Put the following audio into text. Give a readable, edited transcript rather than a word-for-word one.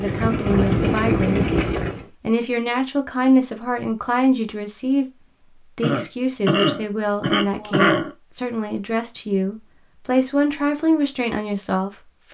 the company of the bygraves. And if your natural kindness of heart inclines you to receive the excuses which they will, in that case, certainly address to you, place one trifling restraint on yourself,